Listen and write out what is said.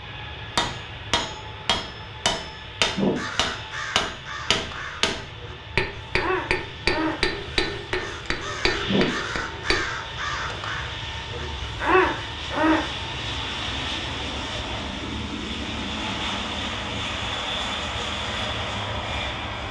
(no speech)